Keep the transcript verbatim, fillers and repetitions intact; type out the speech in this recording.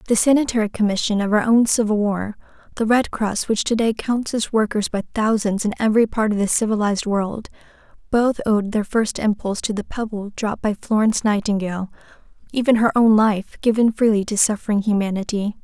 The Sanitary Commission of our own Civil War, the Red Cross, which today counts its workers by thousands in every part of the civilized world, both owed their first impulse to the pebble dropped by Florence Nightingale, even her own life given freely to suffering humanity.